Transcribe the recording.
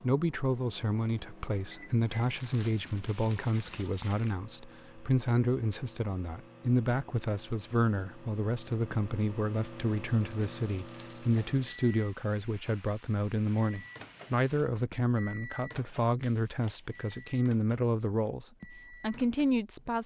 No betrothal ceremony took place, and Natasha's engagement to Bolkonsky was not announced. Prince Andrew insisted on that. In the back with us was Werner, while the rest of the company were left to return to the city, in the 2 studio cars which had brought them out in the morning. Neither of the cameramen caught the fog in their test because it came in the middle of the rolls. A continued spasm